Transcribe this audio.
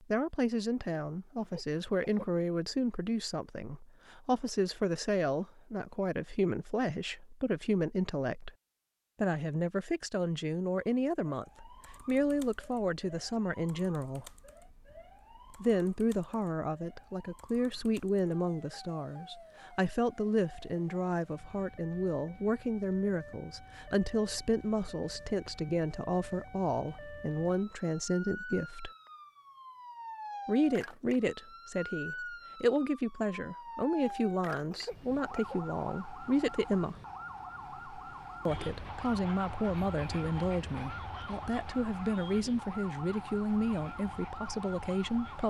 There are places in town, offices, where inquiry would soon produce something. Offices for the sale, not quite of human flesh, but of human intellect. But I have never fixed on June or any other month, merely looked forward to the summer in general. Then, through the horror of it, like a clear, sweet wind among the stars, I felt the lift and drive of heart and will working their miracles until spent muscles tensed again to offer all in one transcendent gift. Read it, said he. It will give you pleasure. Only a few lines. Will not take you long. Read it to Emma. Causing my poor mother to indulge me. Ought that to have been a reason for his ridiculing me on every possible occasion,